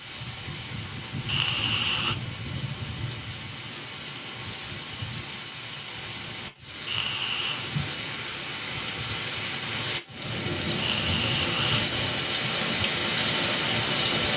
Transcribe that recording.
(no speech)